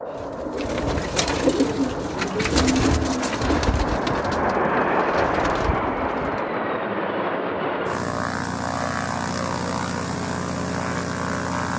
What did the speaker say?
(no speech)